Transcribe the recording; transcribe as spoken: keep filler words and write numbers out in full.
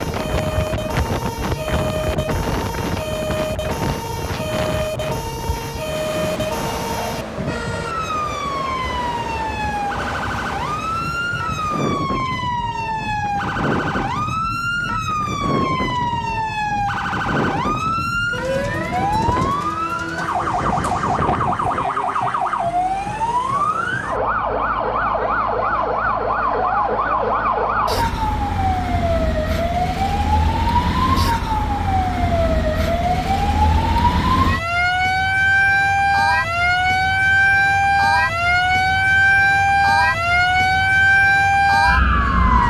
(no speech)